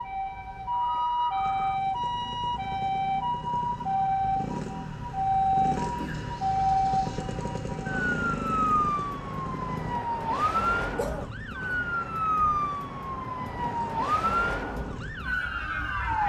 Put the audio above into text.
(no speech)